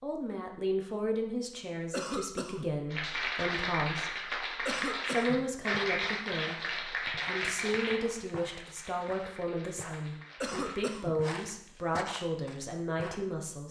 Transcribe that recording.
Old Matt leaned forward in his chair as if to speak again, then paused. Someone was coming up the hill, and soon they distinguished the stalwart form of the son, with big bones, broad shoulders, and mighty muscles.